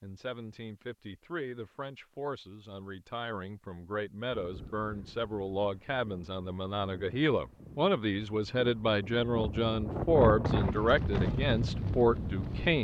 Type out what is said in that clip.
In 1753, the French forces, on retiring from Great Meadows, burned several log cabins on the Monongahela. One of these was headed by General John Forbes and directed against Fort Duquesne.